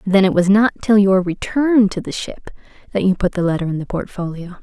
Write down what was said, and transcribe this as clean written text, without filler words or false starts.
Then it was not till your return to the ship that you put the letter in the portfolio.